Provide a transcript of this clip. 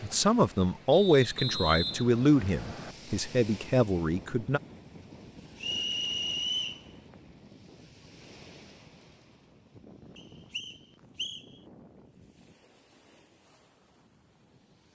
Some of them always contrived to elude him. His heavy cavalry could not